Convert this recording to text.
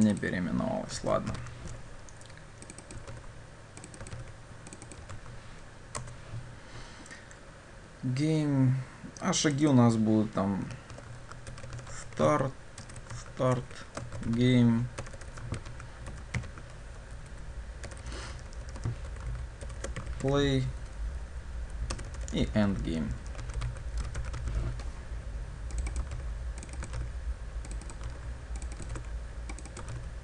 Не переименовалось, ладно. Game. А шаги у нас будут там Start, Game. Play и End Game.